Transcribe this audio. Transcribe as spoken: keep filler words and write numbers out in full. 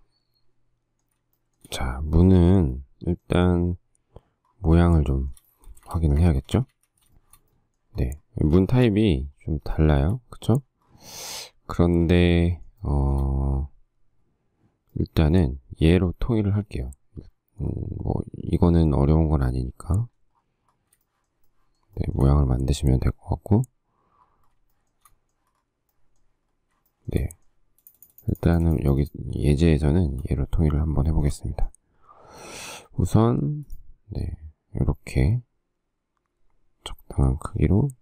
자, 문은 일단 모양을 좀 확인을 해야겠죠? 네, 문 타입이 좀 달라요. 그쵸? 그런데 어 일단은 얘로 통일을 할게요. 음, 뭐 이거는 어려운 건 아니니까. 네, 모양을 만드시면 될 것 같고. 네, 일단은 여기 예제에서는 얘로 통일을 한번 해보겠습니다. 우선 네, 이렇게 적당한 크기로